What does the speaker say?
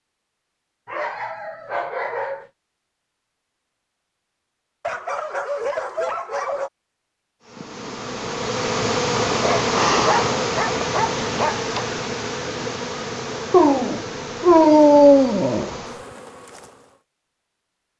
(no speech)